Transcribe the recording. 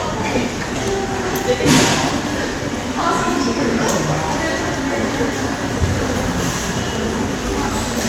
(no speech)